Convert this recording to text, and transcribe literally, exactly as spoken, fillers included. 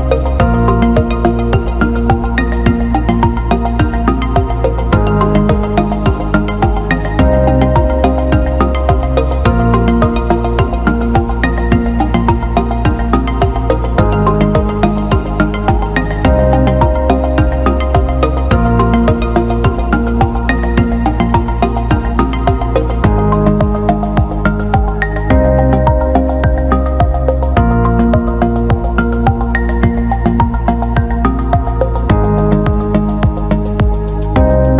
(no speech)